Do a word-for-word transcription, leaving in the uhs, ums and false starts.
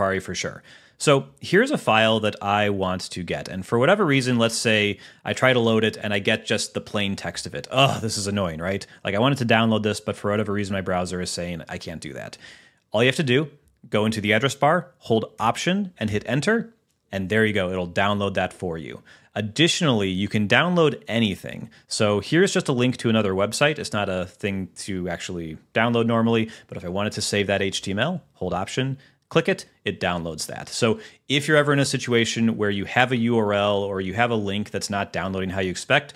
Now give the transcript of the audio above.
Safari for sure. So here's a file that I want to get. And for whatever reason, let's say I try to load it and I get just the plain text of it. Oh, this is annoying, right? Like I wanted to download this, but for whatever reason, my browser is saying I can't do that. All you have to do, go into the address bar, hold Option and hit Enter. And there you go. It'll download that for you. Additionally, you can download anything. So here's just a link to another website. It's not a thing to actually download normally, but if I wanted to save that H T M L, hold Option, click it, it downloads that. So if you're ever in a situation where you have a U R L or you have a link that's not downloading how you expect,